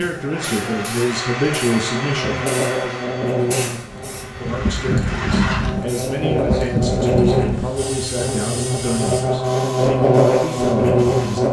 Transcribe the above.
Characteristic of his habitual submission. Mark's characteristics. As many of his ancestors, he probably sat down in the